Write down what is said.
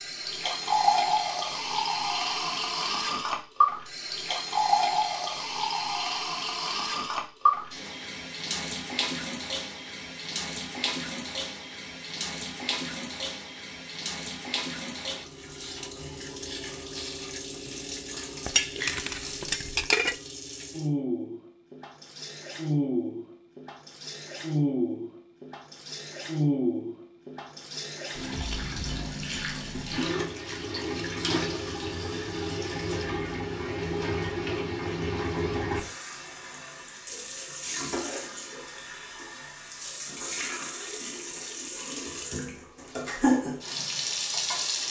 (no speech)